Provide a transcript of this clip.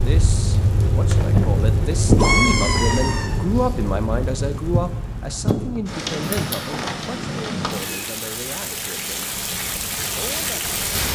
This, what should I call it? This theme of women grew up in my mind as I grew up as something independent of them, much more important than they react to them.